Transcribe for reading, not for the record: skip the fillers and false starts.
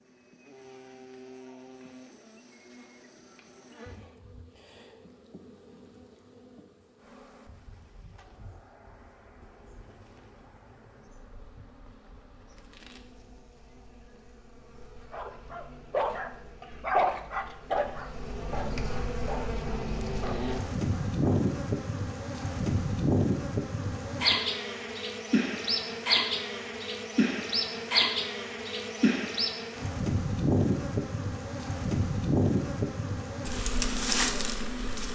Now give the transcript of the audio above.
(no speech)